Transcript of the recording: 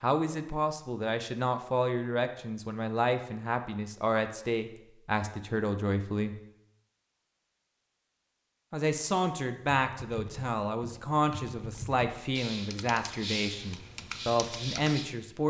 How is it possible that I should not follow your directions when my life and happiness are at stake?" asked the turtle joyfully. As I sauntered back to the hotel, I was conscious of a slight feeling of exacerbation, of an amateur sport